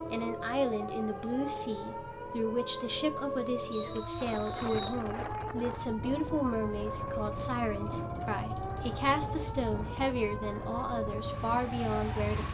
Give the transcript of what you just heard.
and an island in the blue sea, through which the ship of Odysseus would sail toward Rome, lived some beautiful mermaids called Sirens' Bride. He cast a stone heavier than all others far beyond where the